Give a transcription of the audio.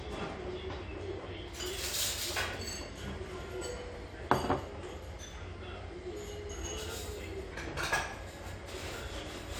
(no speech)